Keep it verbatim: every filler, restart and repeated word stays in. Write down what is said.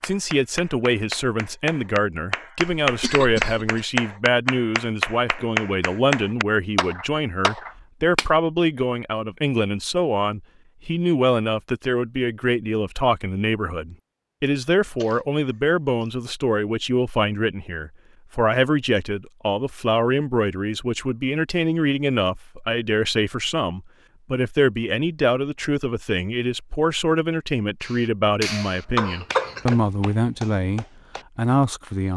since he had sent away his servants and the gardener, giving out a story of having received bad news and his wife going away to London, where he would join her, they're probably going out of England and so on, he knew well enough that there would be a great deal of talk in the neighborhood. It is therefore only the bare bones of the story which you will find written here, for I have rejected all the flowery embroideries which would be entertaining reading enough, I dare say, for some, but if there be any doubt of the truth of a thing, it is poor sort of entertainment to read about it in my opinion. The mother without delay, and ask for the